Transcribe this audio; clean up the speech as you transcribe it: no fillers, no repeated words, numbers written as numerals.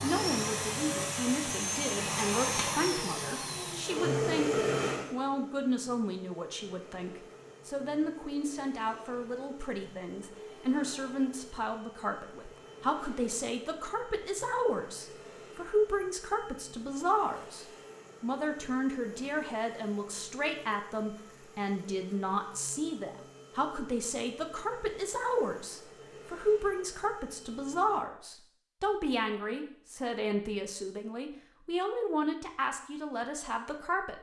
No one would believe it, and if they did and wrote to thank Mother, she would think, well, goodness only knew what she would think. So then the Queen sent out for little pretty things, and her servants piled the carpet with. How could they say, the carpet is ours? For who brings carpets to bazaars? Mother turned her dear head and looked straight at them and did not see them. How could they say, the carpet is ours? For who brings carpets to bazaars? Don't be angry, said Anthea soothingly. We only wanted to ask you to let us have the carpet.